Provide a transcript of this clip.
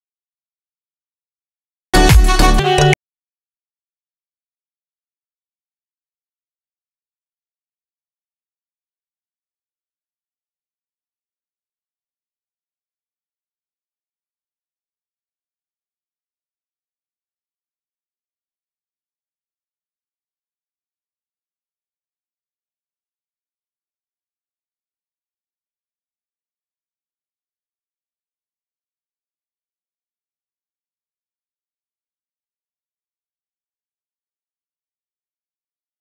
(no speech)